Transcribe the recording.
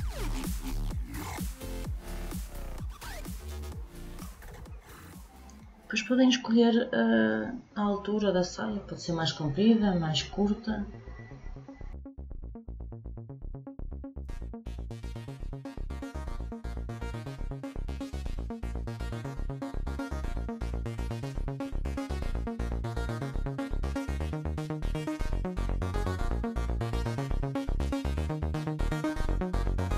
Depois podem escolher a altura da saia, pode ser mais comprida, mais curta.